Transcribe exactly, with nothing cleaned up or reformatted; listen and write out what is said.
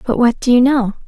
But what do you know?